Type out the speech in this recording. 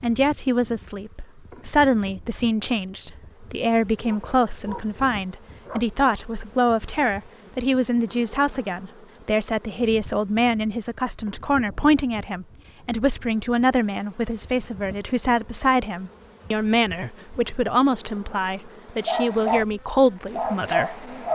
and yet he was asleep. Suddenly the scene changed. The air became close and confined, and he thought, with a glow of terror, that he was in the Jew's house again. There sat the hideous old man in his accustomed corner, pointing at him, and whispering to another man with his face averted who sat beside him. "Your manner, which would almost imply that she will hear me coldly, mother."